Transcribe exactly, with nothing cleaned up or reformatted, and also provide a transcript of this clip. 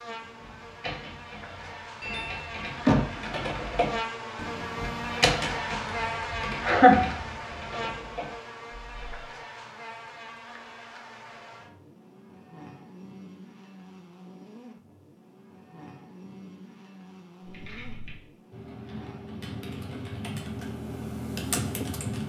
(no speech)